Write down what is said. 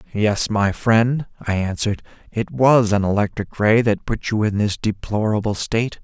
"Yes, my friend," I answered, "it was an electric ray that put you in this deplorable state.